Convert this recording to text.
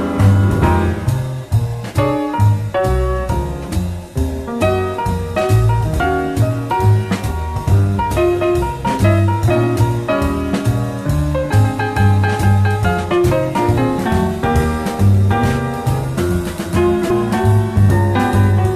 (no speech)